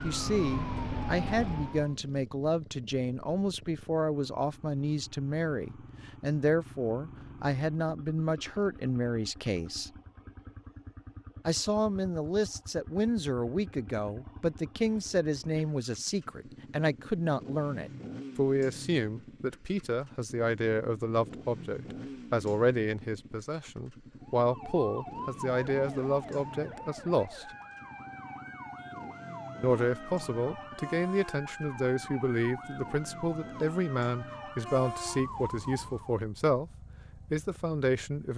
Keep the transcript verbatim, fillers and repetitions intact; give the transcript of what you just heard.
You see, I had begun to make love to Jane almost before I was off my knees to Mary, and therefore I had not been much hurt in Mary's case. I saw him in the lists at Windsor a week ago, but the king said his name was a secret, and I could not learn it. For we assume that Peter has the idea of the loved object as already in his possession, while Paul has the idea of the loved object as lost, in order, if possible, to gain the attention of those who believe that the principle that every man is bound to seek what is useful for himself is the foundation of